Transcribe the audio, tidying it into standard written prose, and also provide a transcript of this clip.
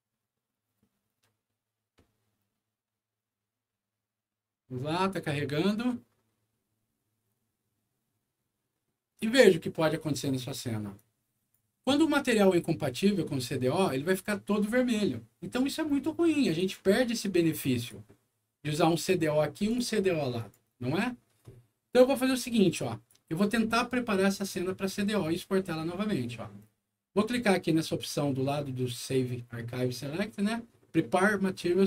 Vamos lá, está carregando. E veja o que pode acontecer na sua cena. Quando o material é incompatível com o CDO, ele vai ficar todo vermelho. Então isso é muito ruim, a gente perde esse benefício de usar um CDO aqui e um CDO lá, não é? Então eu vou fazer o seguinte, ó. Eu vou tentar preparar essa cena para CDO e exportar ela novamente, ó. Vou clicar aqui nessa opção do lado do Save Archive Select, né? Prepare Materials